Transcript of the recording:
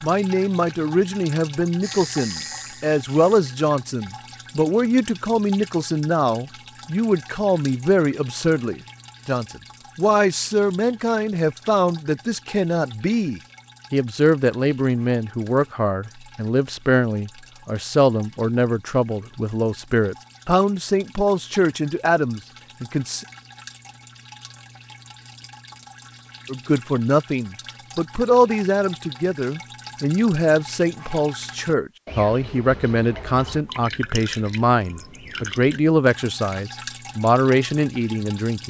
My name might originally have been Nicholson, as well as Johnson, but were you to call me Nicholson now, you would call me very absurdly. Johnson. Why, sir, mankind have found that this cannot be. He observed that laboring men who work hard and live sparingly are seldom or never troubled with low spirits. Pound St. Paul's Church into atoms and good for nothing, but put all these atoms together and you have St. Paul's Church. Pauli, he recommended constant occupation of mind, a great deal of exercise, moderation in eating and drinking.